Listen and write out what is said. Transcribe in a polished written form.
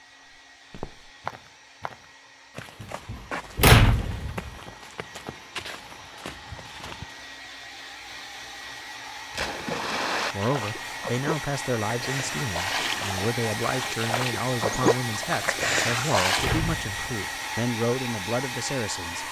Moreover, they now pass their lives in stealing, and were they obliged to remain always upon women's hats, their morals would be much improved. Men rode in the blood of the Saracens,